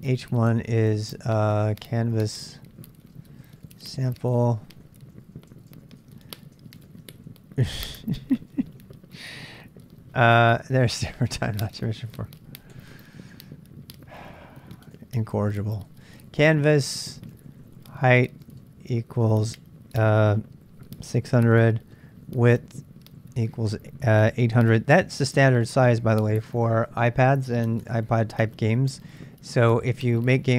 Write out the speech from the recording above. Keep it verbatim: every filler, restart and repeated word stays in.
H one is uh, canvas sample. uh, there's time observation for incorrigible. Canvas height equals uh, six hundred, width equals uh, eight hundred. That's the standard size, by the way, for iPads and iPod type games. So if you make games